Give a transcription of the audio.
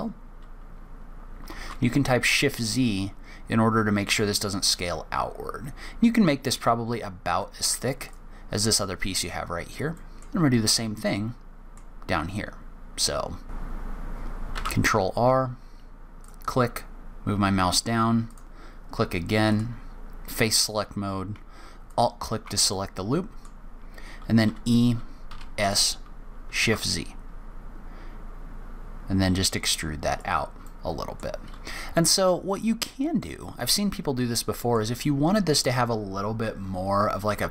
You can type Shift-Z in order to make sure this doesn't scale outward. You can make this probably about as thick as this other piece you have right here. I'm going to do the same thing down here. So Control-R, click, move my mouse down, click again, face select mode, Alt-click to select the loop, and then E, S, Shift-Z. And then just extrude that out a little bit. And so what you can do, I've seen people do this before, is if you wanted this to have a little bit more of like a